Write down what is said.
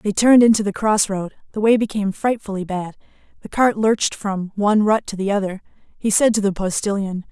They turned into the crossroad. The way became frightfully bad. The cart lurched from one rut to the other. He said to the postilion,